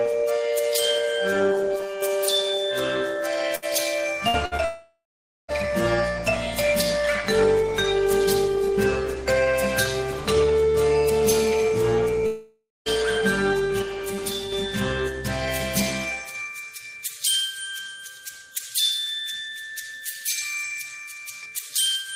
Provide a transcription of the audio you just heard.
(no speech)